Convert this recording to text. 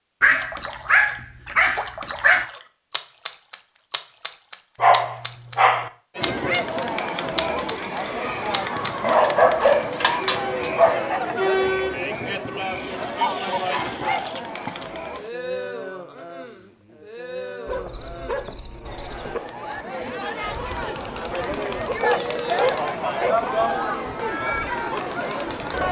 (no speech)